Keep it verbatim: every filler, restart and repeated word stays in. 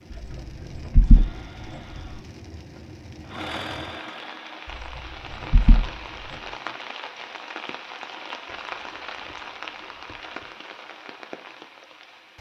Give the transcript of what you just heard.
(no speech)